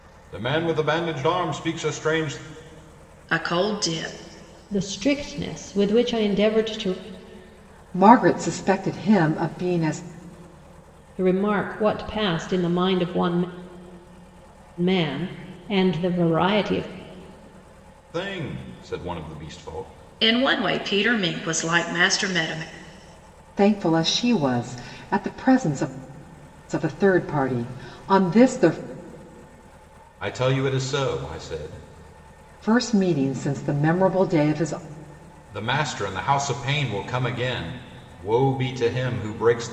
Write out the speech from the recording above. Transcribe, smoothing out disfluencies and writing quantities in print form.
The man with the bandaged arm speaks a strange... A cold dip. The strictness with which I endeavored to... Margaret suspected him of being as... remark what passed in the mind of one man, and the variety of... Thing, said one of the beast folk. In one way, Peter Mink was like Master Meadow. Thankful as she was at the presence of a third party. On this, their... I tell you it is so, I said. First meeting since the memorable day of his... The Master in the House of Pain will come again. Woe be to him who breaks